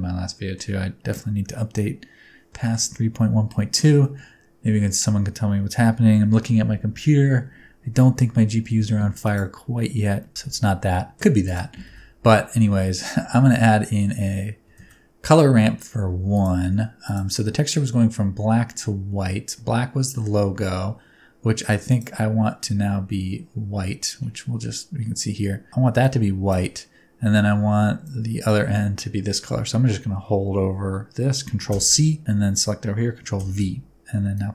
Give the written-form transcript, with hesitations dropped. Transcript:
my last video too. I definitely need to update past 3.1.2. Maybe someone could tell me what's happening. I'm looking at my computer. I don't think my GPUs are on fire quite yet, so it's not that. Could be that. But anyways, I'm going to add in a color ramp for 1. So the texture was going from black to white. Black was the logo, which I think I want to now be white, which we can see here. I want that to be white. And then I want the other end to be this color. So I'm just going to hold over this, Control C, and then select over here, Control V. And then now